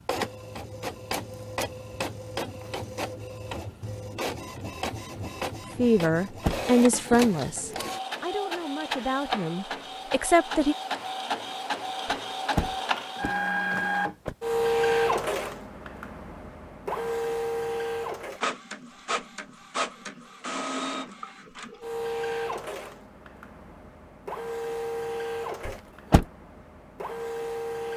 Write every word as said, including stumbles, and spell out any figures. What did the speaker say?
Fever, and is friendless. I don't know much about him, except that he...